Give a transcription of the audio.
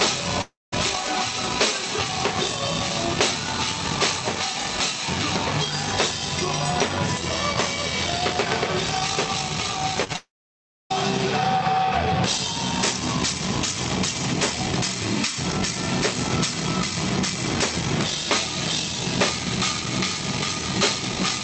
(no speech)